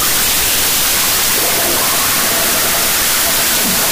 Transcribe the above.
(no speech)